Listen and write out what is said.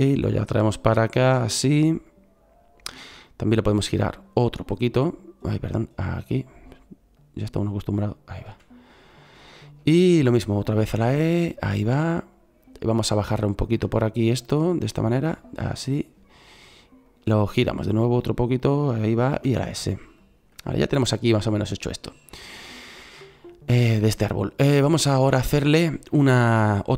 Y lo ya traemos para acá, así. También lo podemos girar otro poquito. Ay, perdón, aquí. Ya está uno acostumbrado. Ahí va. Y lo mismo, otra vez a la E. Ahí va. Vamos a bajarle un poquito por aquí esto, de esta manera. Así. Lo giramos de nuevo otro poquito. Ahí va. Y a la S. Ahora ya tenemos aquí más o menos hecho esto. De este árbol. Vamos ahora a hacerle otra